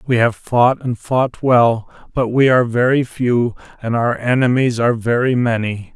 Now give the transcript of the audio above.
We have fought and fought well, but we are very few, and our enemies are very many.